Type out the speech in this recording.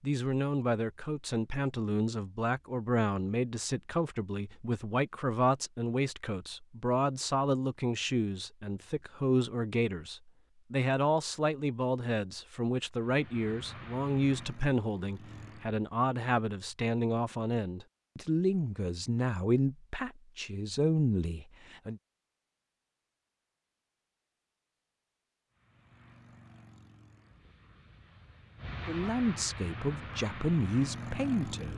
These were known by their coats and pantaloons of black or brown, made to sit comfortably, with white cravats and waistcoats, broad, solid-looking shoes, and thick hose or gaiters. They had all slightly bald heads, from which the right ears, long used to pen-holding, had an odd habit of standing off on end. It lingers now in patches only, and the landscape of Japanese painters.